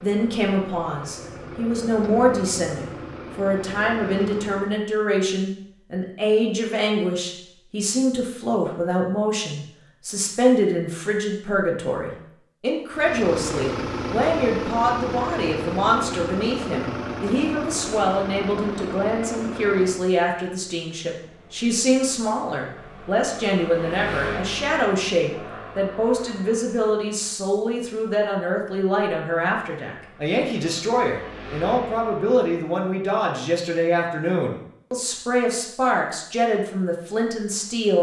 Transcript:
Then came a pause. He was no more descending. For a time of indeterminate duration, an age of anguish, he seemed to float without motion, suspended in frigid purgatory. Incredulously, Lanyard pawed the body of the monster beneath him. The heave of the swell enabled him to glance incuriously after the steamship. She seemed smaller, less genuine than ever, a shadow shape that boasted visibility solely through that unearthly light on her afterdeck. A Yankee destroyer. In all probability, the one we dodged yesterday afternoon. A spray of sparks jetted from the flint and steel